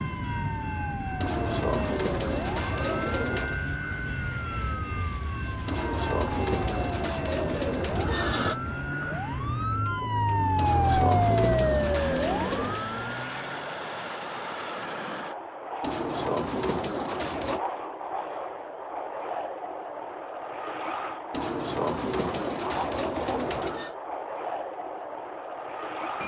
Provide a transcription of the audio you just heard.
(no speech)